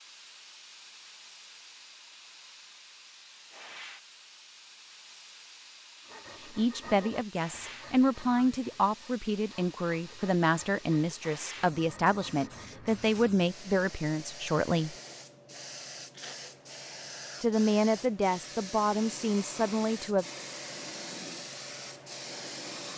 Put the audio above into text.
Each bevy of guests, in replying to the oft-repeated inquiry for the master and mistress of the establishment that they would make their appearance shortly. To the man at the desk, the bottom seemed suddenly to have